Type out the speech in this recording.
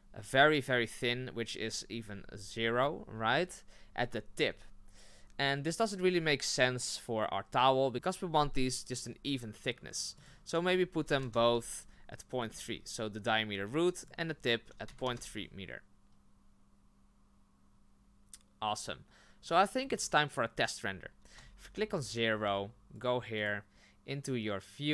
very, very thin, which is even 0, right, at the tip. And this doesn't really make sense for our towel because we want these just an even thickness. So maybe put them both at 0.3. So the diameter root and the tip at 0.3 meter. Awesome. So I think it's time for a test render. If you click on 0, go here into your view.